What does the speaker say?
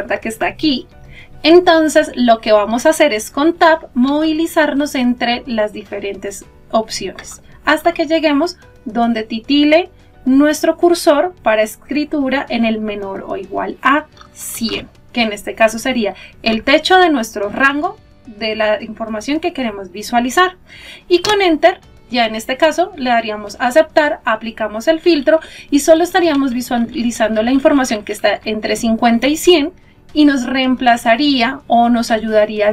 que está aquí. Entonces lo que vamos a hacer es con Tab movilizarnos entre las diferentes opciones hasta que lleguemos donde titile nuestro cursor para escritura en el menor o igual a 100, que en este caso sería el techo de nuestro rango de la información que queremos visualizar. Y con Enter, ya en este caso le daríamos a aceptar, aplicamos el filtro y solo estaríamos visualizando la información que está entre 50 y 100 y nos reemplazaría o nos ayudaría